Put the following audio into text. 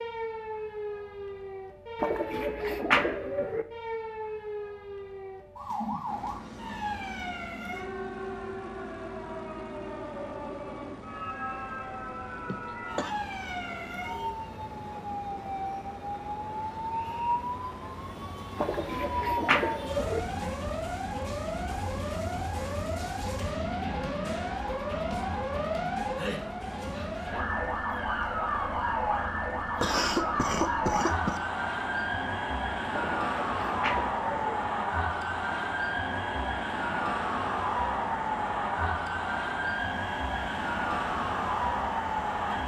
(no speech)